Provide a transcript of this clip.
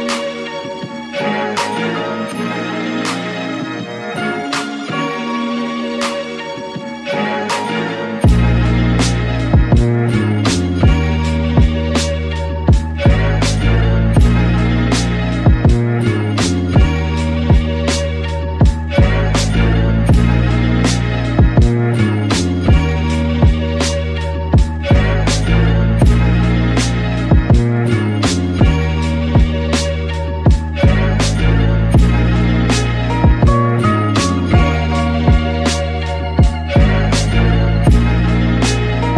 (no speech)